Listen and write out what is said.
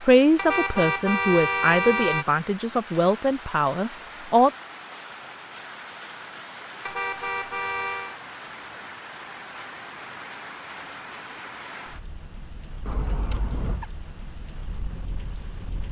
praise of a person who has either the advantages of wealth and power or